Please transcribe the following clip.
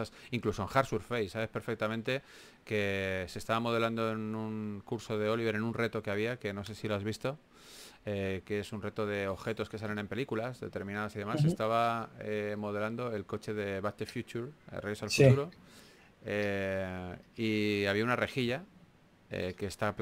incluso en Hard Surface, sabes perfectamente que se estaba modelando en un curso de Oliver, en un reto que había, que no sé si lo has visto, que es un reto de objetos que salen en películas determinadas y demás. Estaba modelando el coche de Back to the Future, Regreso al Futuro, y había una rejilla que está